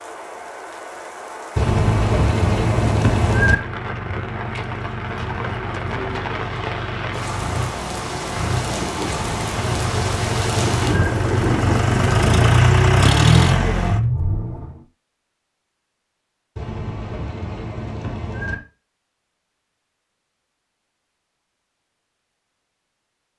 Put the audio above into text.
(no speech)